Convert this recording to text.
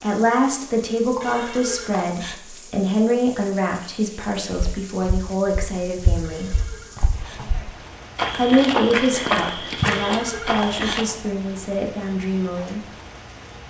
At last the tablecloth was spread, and Henry unwrapped his parcels before the whole excited family. Henry gave his cup a last polish with his spoon and set it down dreamily.